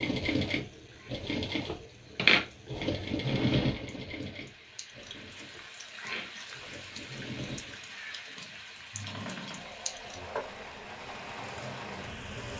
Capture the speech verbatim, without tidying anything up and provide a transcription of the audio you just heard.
(no speech)